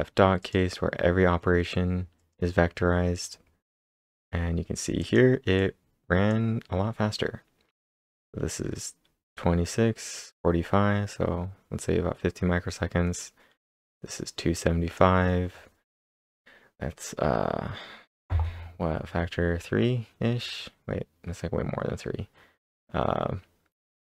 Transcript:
f-dot case where every operation is vectorized. And you can see here it ran a lot faster. So this is 26, 45, so let's say about 50 microseconds. This is 275. That's what, factor 3-ish? Wait, that's like way more than 3.